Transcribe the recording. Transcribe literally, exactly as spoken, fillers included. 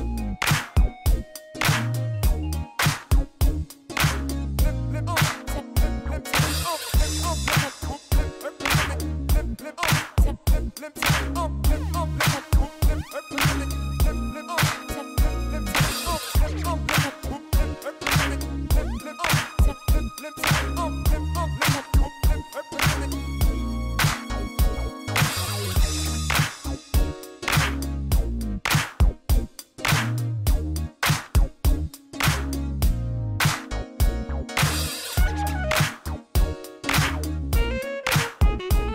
(no speech)